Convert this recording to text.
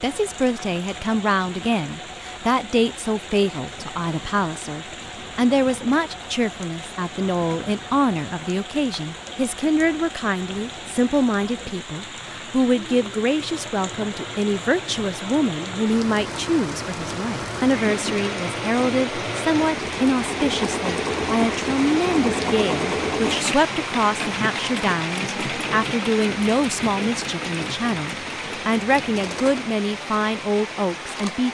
Bessie's birthday had come round again, that date so fatal to Ida Palliser, and there was much cheerfulness at the Knoll in honour of the occasion. His kindred were kindly, simple-minded people, who would give gracious welcome to any virtuous woman whom he might choose for his wife. The anniversary was heralded somewhat inauspiciously by a tremendous gale which swept across the Hampshire Downs after doing no small mischief in the Channel, and wrecking a good many fine old oaks and beeches